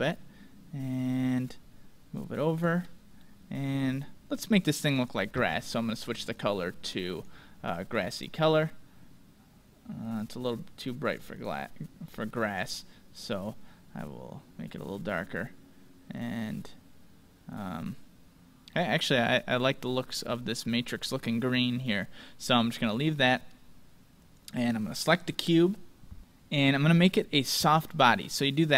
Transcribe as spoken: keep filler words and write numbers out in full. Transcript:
bit and move it over. And let's make this thing look like grass. So I'm going to switch the color to uh, grassy color. Uh, it's a little too bright for, gla for grass, so I will make it a little darker. And um, I, actually, I, I like the looks of this matrix looking green here, so I'm just going to leave that. And I'm going to select the cube, and I'm going to make it a soft body. So you do that.